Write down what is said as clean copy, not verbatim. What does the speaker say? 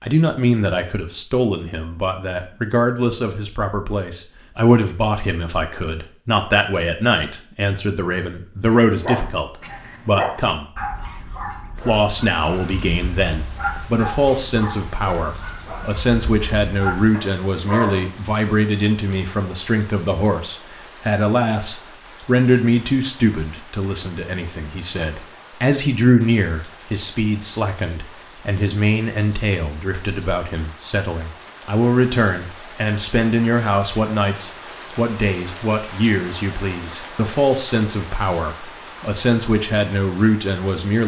I do not mean that I could have stolen him, but that, regardless of his proper place, I would have bought him if I could. Not that way at night, answered the raven. The road is difficult, but come. Loss now will be gained then, but a false sense of power, a sense which had no root and was merely vibrated into me from the strength of the horse, had, alas, rendered me too stupid to listen to anything he said. As he drew near, his speed slackened, and his mane and tail drifted about him, settling. I will return, and spend in your house what nights, what days, what years you please. The false sense of power, a sense which had no root and was merely